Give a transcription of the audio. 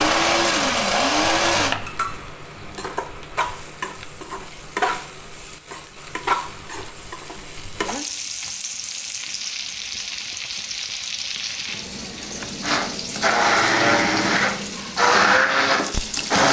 (no speech)